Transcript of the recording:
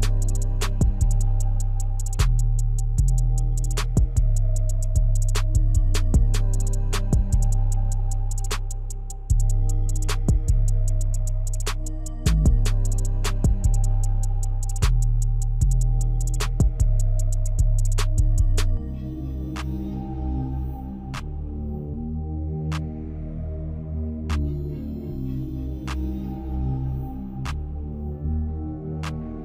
(no speech)